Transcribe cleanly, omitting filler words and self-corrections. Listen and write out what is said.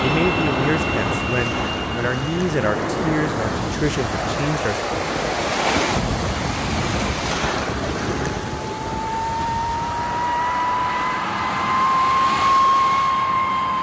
It may be years hence when our needs and our tears and our contrition have changed our story.